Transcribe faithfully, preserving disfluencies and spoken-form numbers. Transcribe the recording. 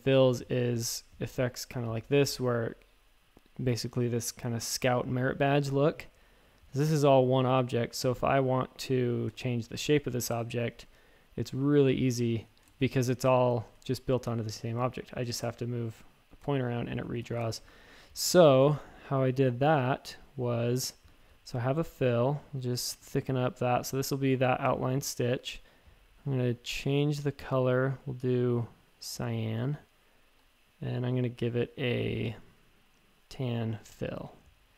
fills is effects kind of like this, where basically this kind of scout merit badge look. This is all one object, so if I want to change the shape of this object, it's really easy because it's all just built onto the same object. I just have to move a point around and it redraws. So how I did that was, so I have a fill, just thicken up that. So this will be that outline stitch. I'm going to change the color. We'll do cyan, and I'm going to give it a tan fill.